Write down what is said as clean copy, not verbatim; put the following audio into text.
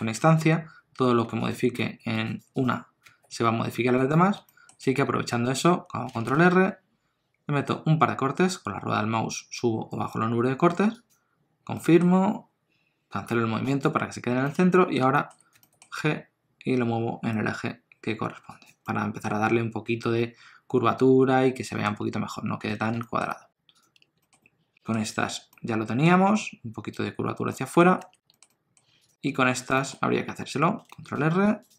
una instancia, todo lo que modifique en una se va a modificar en las demás, así que aprovechando eso, hago control R, le meto un par de cortes, con la rueda del mouse subo o bajo el número de cortes, confirmo, cancelo el movimiento para que se quede en el centro y ahora G y lo muevo en el eje que corresponde, para empezar a darle un poquito de curvatura y que se vea un poquito mejor, no quede tan cuadrado. Con estas ya lo teníamos, un poquito de curvatura hacia afuera, y con estas habría que hacérselo, control R,